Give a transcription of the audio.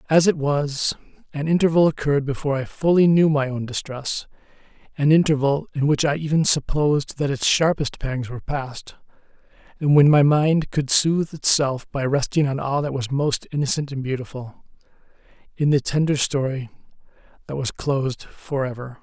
As it was, an interval occurred before I fully knew my own distress, an interval in which I even supposed that its sharpest pangs were past, and when my mind could soothe itself by resting on all that was most innocent and beautiful, in the tender story that was closed forever.